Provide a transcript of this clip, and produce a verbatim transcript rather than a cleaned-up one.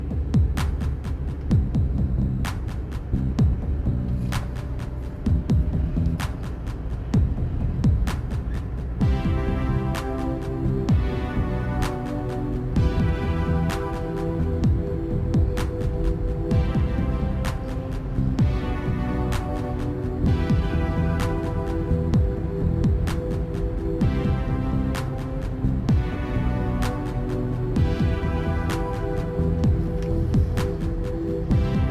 (no speech)